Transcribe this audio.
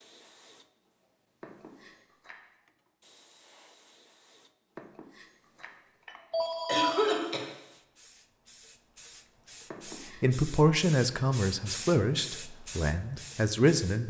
In proportion as commerce has flourished, land has risen in